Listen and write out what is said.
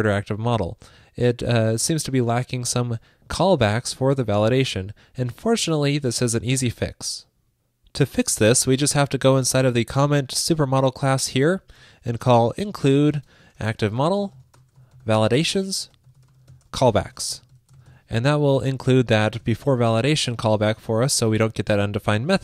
interactive model. It seems to be lacking some callbacks for the validation, and fortunately this is an easy fix. To fix this, we just have to go inside of the comment supermodel class here and call include active model, validations, callbacks. And that will include that before validation callback for us so we don't get that undefined method.